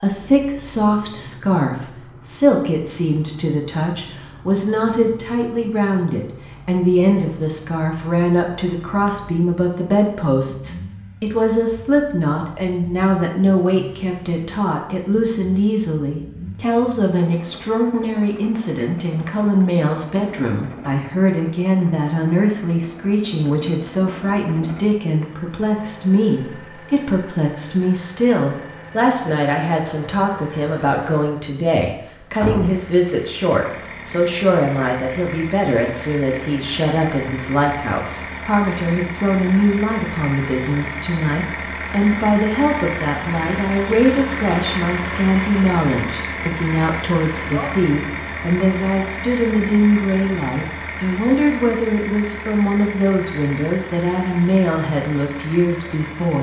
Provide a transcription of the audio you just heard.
A thick, soft scarf, silk it seemed to the touch, was knotted tightly round it, and the end of the scarf ran up to the crossbeam above the bedposts. It was a slip knot, and now that no weight kept it taut, it loosened easily. Tells of an extraordinary incident in Cullen Mayle's bedroom. I heard again that unearthly screeching which had so frightened Dick and perplexed me. It perplexed me still. Last night I had some talk with him about going today, cutting his visit short. So sure am I that he'll be better as soon as he's shut up in his lighthouse. Parmiter had thrown a new light upon the business tonight, and by the help of that light I weighed afresh my scanty knowledge, looking out towards the sea, and as I stood in the dim grey light, I wondered whether it was from one of those windows that Adam Mayle had looked years before.